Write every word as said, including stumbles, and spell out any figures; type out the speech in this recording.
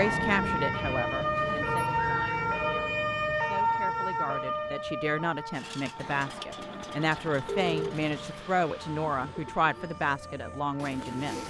Grace captured it, however, and set the design so carefully guarded that she dared not attempt to make the basket, and after a feint, managed to throw it to Nora, who tried for the basket at long range and missed.